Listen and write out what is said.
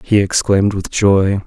he exclaimed with joy.